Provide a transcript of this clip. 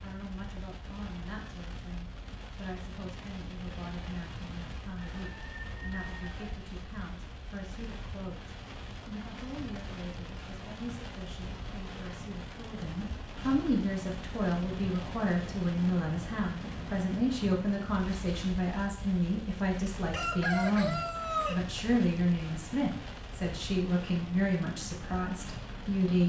I don't know much about farming and that sort of thing, but I suppose Henry, who bought it now for £1.5 a week, and that would be £52 for a suit of clothes. And if a whole year of wages was only sufficient to pay for a suit of clothing, how many years of toil would be required to wring Miletta's hand? Presently she opened the conversation by asking me if I disliked being alone. "But surely your name is Smith," said she, looking very much surprised. "You